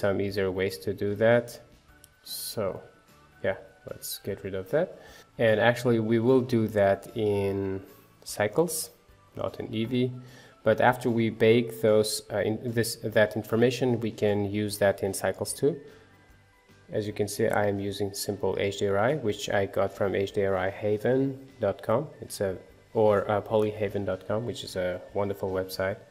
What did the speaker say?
some easier ways to do that. So yeah, let's get rid of that. And actually we will do that in cycles, not in Eevee. But after we bake those that information, we can use that in cycles too. As you can see, I am using simple HDRI, which I got from hdrihaven.com. It's or polyhaven.com, which is a wonderful website.